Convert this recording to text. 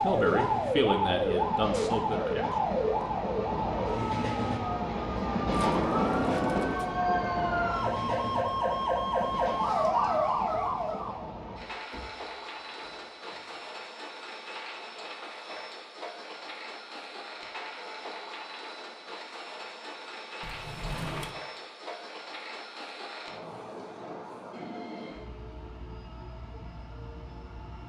Tilbury, feeling that he had done so good a reaction.